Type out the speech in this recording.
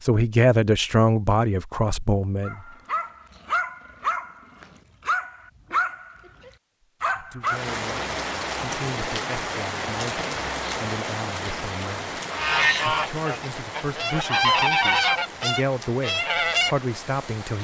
So he gathered a strong body of crossbowmen to go between the Ephraim mountain and an ally with some men. He charged into the first bushes he came to and galloped away, hardly stopping till he